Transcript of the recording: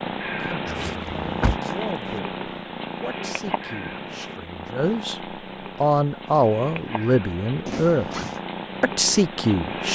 Country Warble. What seek you, strangers, on our Libyan earth? What seek you,